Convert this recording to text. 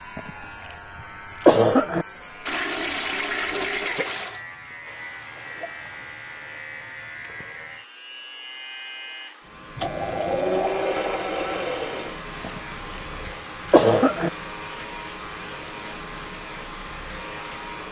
(no speech)